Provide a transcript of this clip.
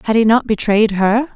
Had he not betrayed her?